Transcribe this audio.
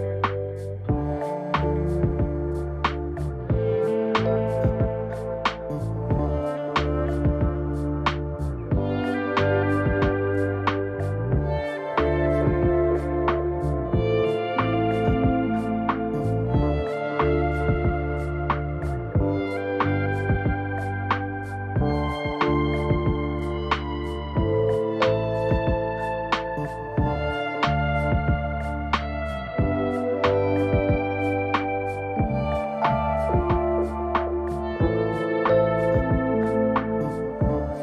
(no speech)